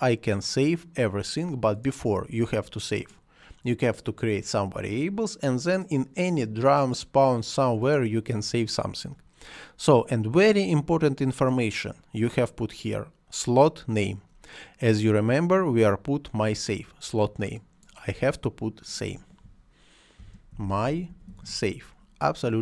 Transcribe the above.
I can save everything, but before you have to save, you have to create some variables, and then in any drum spawn somewhere you can save something. So, and very important information you have put here, slot name. As you remember, we are put my save, slot name. I have to put same. My save, absolutely.